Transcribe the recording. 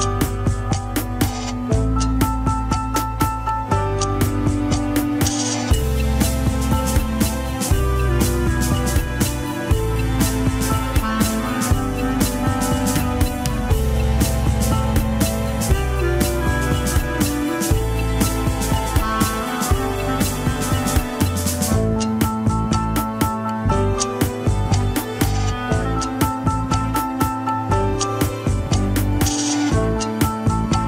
(no speech)